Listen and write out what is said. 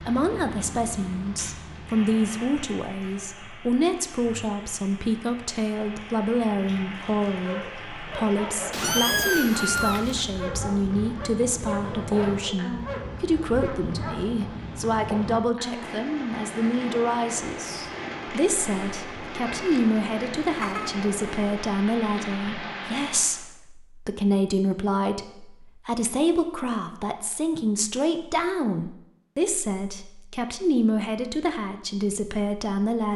Among other specimens from these waterways were nets brought up some peacock-tailed labellarian coral polyps flattened into stylish shapes and unique to this part of the ocean. Could you quote them to me, so I can double-check them as the need arises? This said, Captain Nemo headed to the hatch and disappeared down the ladder. Yes, the Canadian replied. A disabled craft that's sinking straight down. This said, Captain Nemo headed to the hatch and disappeared down the ladder.